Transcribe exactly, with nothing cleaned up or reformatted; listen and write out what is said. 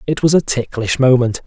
It was a ticklish moment.